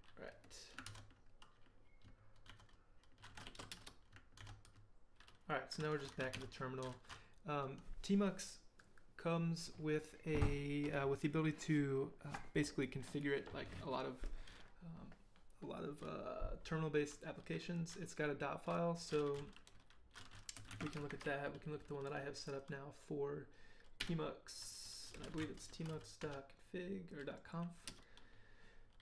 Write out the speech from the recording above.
Alright, so now we're just back in the terminal. Tmux comes with the ability to basically configure it like a lot of terminal-based applications. It's got a .dot file, so we can look at that. We can look at the one that I have set up now for Tmux, and I believe it's tmux.config or .conf.